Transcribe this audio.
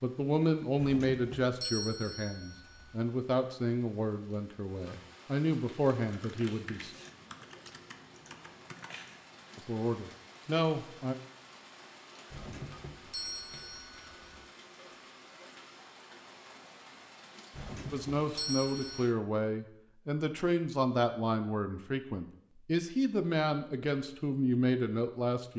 But the woman only made a gesture with her hands, and without saying a word went her way. I knew beforehand that he would be for order. No, there was no snow to clear away, and the trains on that line were infrequent. Is he the man against whom you made a note last year?